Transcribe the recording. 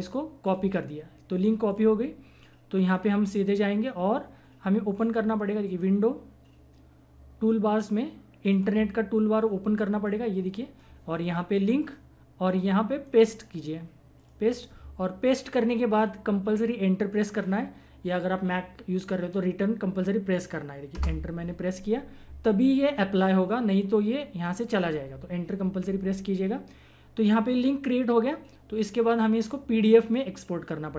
इसको कॉपी कर दिया, तो लिंक कॉपी हो गई। तो यहाँ पे हम सीधे जाएंगे और हमें ओपन करना पड़ेगा, देखिए विंडो टूल बार्स में इंटरनेट का टूल बार ओपन करना पड़ेगा, ये देखिए, और यहाँ पे लिंक और यहाँ पे पेस्ट कीजिए, पेस्ट, और पेस्ट करने के बाद कंपलसरी एंटर प्रेस करना है, या अगर आप मैक यूज़ कर रहे हो तो रिटर्न कंपलसरी प्रेस करना है। देखिए एंटर मैंने प्रेस किया, तभी ये अप्लाई होगा, नहीं तो ये यहाँ से चला जाएगा। तो एंटर कंपलसरी प्रेस कीजिएगा। तो यहाँ पे लिंक क्रिएट हो गया। तो इसके बाद हमें इसको PDF में एक्सपोर्ट करना पड़ेगा।